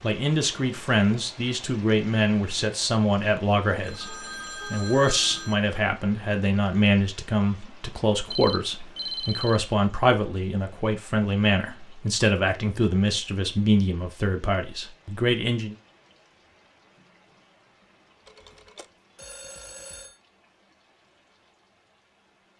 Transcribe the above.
Like indiscreet friends, these two great men were set somewhat at loggerheads, and worse might have happened had they not managed to come to close quarters and correspond privately in a quite friendly manner, instead of acting through the mischievous medium of third parties. Great engine.